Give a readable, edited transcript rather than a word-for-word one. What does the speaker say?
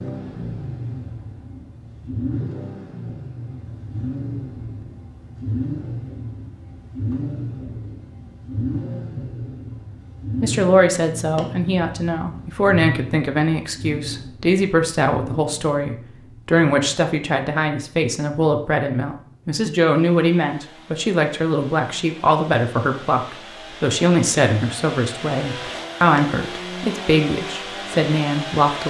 Mr. Lorry said so, and he ought to know. Before Nan could think of any excuse, Daisy burst out with the whole story, during which Stuffy tried to hide his face in a bowl of bread and milk. Mrs. Joe knew what he meant, but she liked her little black sheep all the better for her pluck, though she only said in her soberest way, "How I'm hurt. It's babyish," said Nan, loftily.